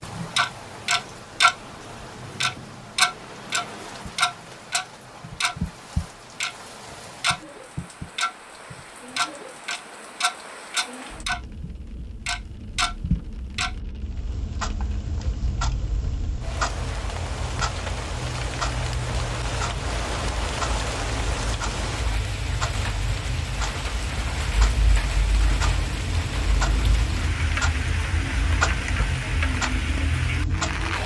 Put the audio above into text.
(no speech)